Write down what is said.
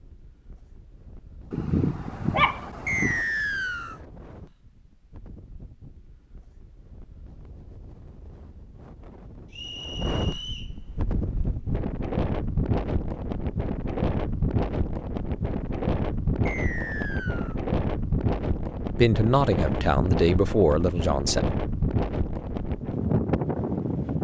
Been to Nottingham town the day before, Little John said.